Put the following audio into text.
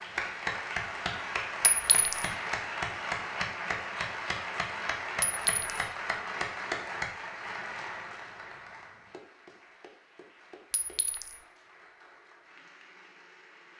(no speech)